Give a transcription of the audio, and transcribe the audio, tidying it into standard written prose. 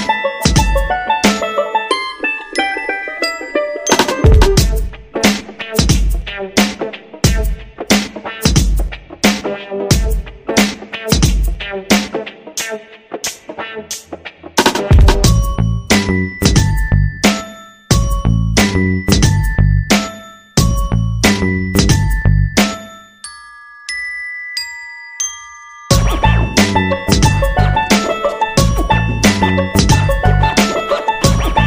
(no speech)